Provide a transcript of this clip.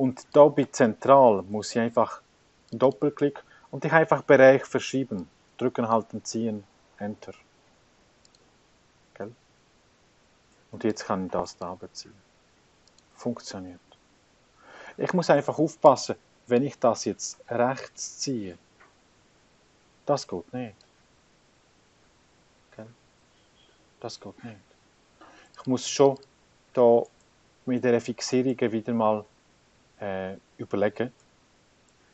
Und da bei Zentral muss ich einfach Doppelklick und ich einfach Bereich verschieben. Drücken, halten, ziehen, Enter. Gell? Und jetzt kann ich das da beziehen. Funktioniert. Ich muss einfach aufpassen, wenn ich das jetzt rechts ziehe. Das geht nicht. Gell? Das geht nicht. Ich muss schon da mit der Fixierung wieder mal überlegen,